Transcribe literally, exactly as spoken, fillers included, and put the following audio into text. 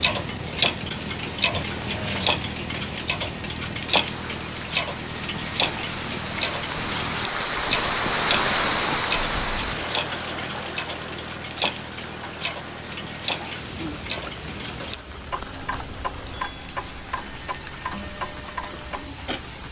(no speech)